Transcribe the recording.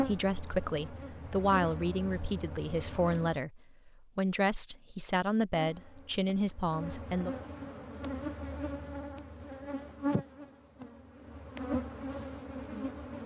He dressed quickly, the while reading repeatedly his foreign letter. When dressed, he sat on the bed, chin in his palms, and looked.